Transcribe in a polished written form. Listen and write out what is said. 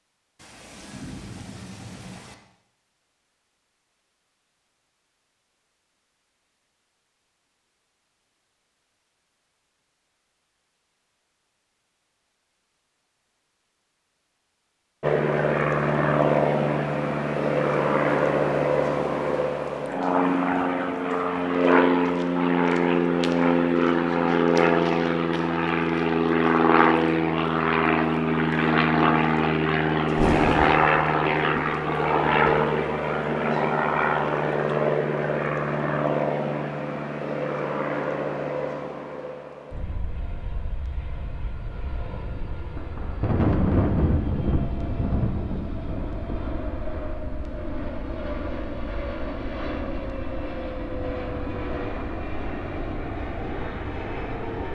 (no speech)